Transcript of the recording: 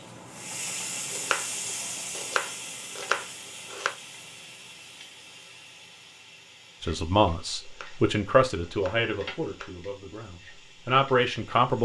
Of moss, which encrusted it to a height of a foot or two above the ground. An operation comparable